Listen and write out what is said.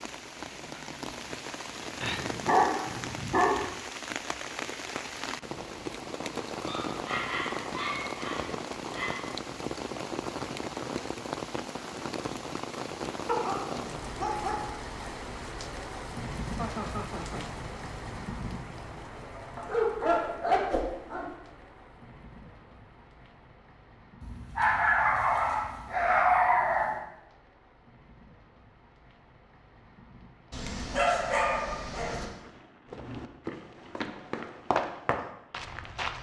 (no speech)